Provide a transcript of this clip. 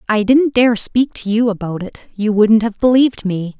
I didn't dare speak to you about it. You wouldn't have believed me.